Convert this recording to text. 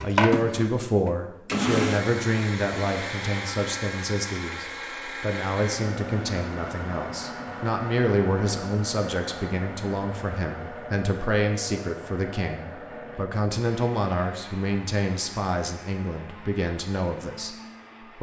A year or two before, she had never dreamed that life contained such things as these, but now it seemed to contain nothing else. Not merely were his own subjects beginning to long for him, and to pray in secret for the king, but continental monarchs who maintained spies in England began to know of this.